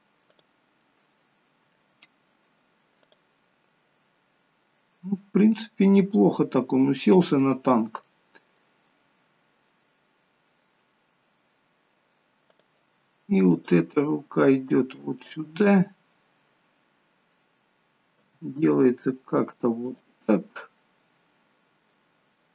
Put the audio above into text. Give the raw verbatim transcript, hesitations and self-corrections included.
Ну, в принципе, неплохо так он уселся на танк. И вот эта рука идет вот сюда. Делается как-то вот так.